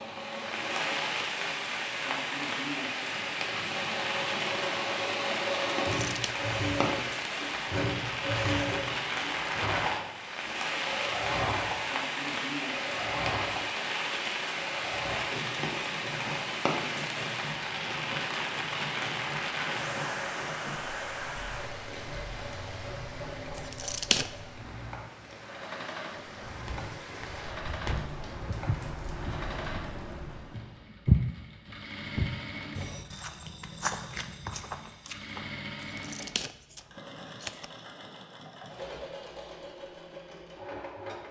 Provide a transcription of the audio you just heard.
(no speech)